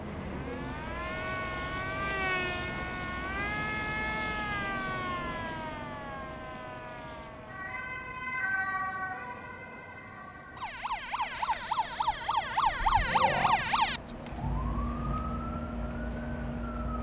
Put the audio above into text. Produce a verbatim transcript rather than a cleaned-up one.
(no speech)